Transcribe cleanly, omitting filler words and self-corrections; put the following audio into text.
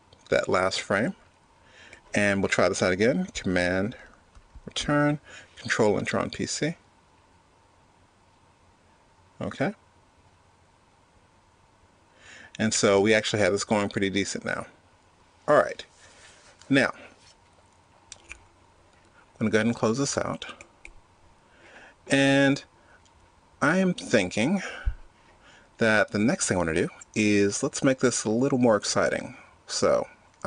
that last frame. And we'll try this out again. Command, return, Control Enter on PC. Okay. And so we actually have this going pretty decent now. Alright. Now, I'm going to go ahead and close this out. And I am thinking that the next thing I want to do is let's make this a little more exciting. So